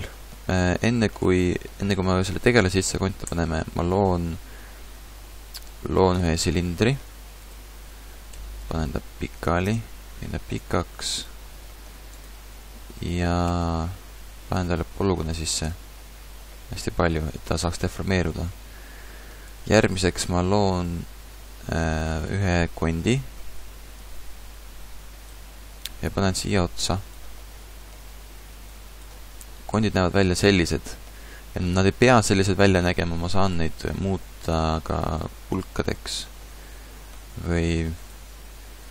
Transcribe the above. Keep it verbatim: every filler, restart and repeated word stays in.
enne kui, enne kui ma selle tegele sisse konti paneme, ma loon, loon ühe silindri, panen ta pikali, teen ta pikaks ja panen talle polügoone sisse hästi palju, et ta saaks deformeeruda. Järgmiseks ma loon äh, ühe kondi ja panen siia otsa. Kondid näevad välja sellised ja nad ei pea sellised välja nägema, ma saan neid muuta ka pulkadeks või